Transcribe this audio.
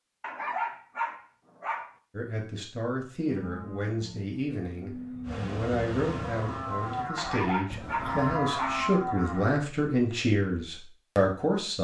At the Star Theater Wednesday evening, and when I rode out onto the stage, the house shook with laughter and cheers. Our course